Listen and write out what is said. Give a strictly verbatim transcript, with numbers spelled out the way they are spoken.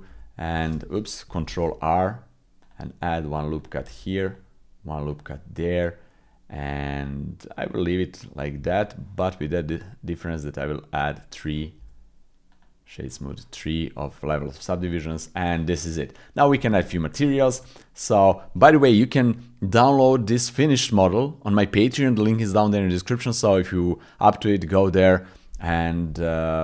and oops, Control R and add one loop cut here, one loop cut there, and I will leave it like that, but with that difference that I will add three shade smooth, three of levels of subdivisions, and this is it. Now we can add a few materials. So by the way, you can download this finished model on my Patreon. The link is down there in the description. So if you up to it, go there and uh,